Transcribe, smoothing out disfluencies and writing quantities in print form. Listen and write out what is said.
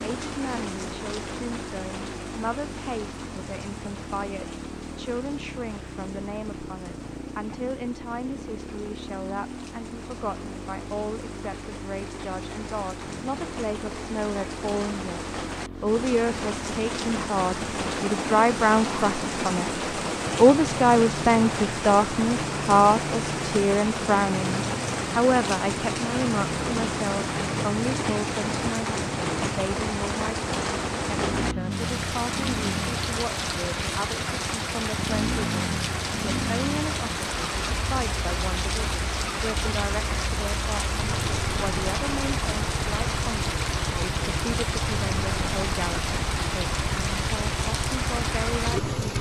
aged nanny shows tombstone. Mother's haste with her infant fired. Children shrink from the name upon it, until in time his history shall lapse and be forgotten by all except the great judge and God. Not a flake of snow had fallen yet. All the earth was caked and hard, with a dry brown crust upon it. All the sky was banked with darkness, hard, austere, and frowning. However, I kept my remarks to myself, and only told them to my husband, and they did hold my tongue, and in return to this parting week to watch it, and others to see from their friends within, yet only in his office, besides by one division, who had been directed to their apartment, while the other maintained slight contact, which proceeded to prevent the whole gallantry.